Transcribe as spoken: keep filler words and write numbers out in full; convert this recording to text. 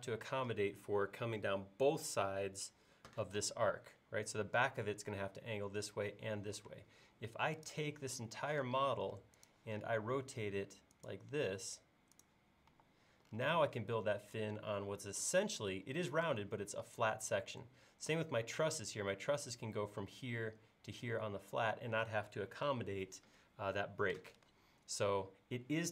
to accommodate for coming down both sides of this arc, right? So the back of it's going to have to angle this way and this way. If I take this entire model and I rotate it like this, now I can build that fin on what's essentially, it is rounded, but it's a flat section. Same with my trusses here. My trusses can go from here to here on the flat and not have to accommodate uh, that break. So it is